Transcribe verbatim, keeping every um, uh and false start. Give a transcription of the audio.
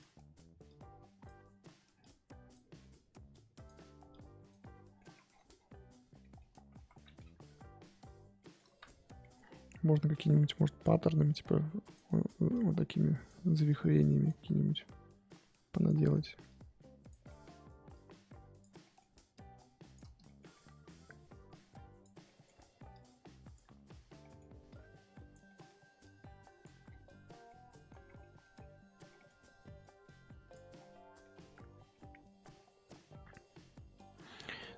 Можно какими-нибудь, может, паттернами, типа вот такими завихрениями какие-нибудь понаделать.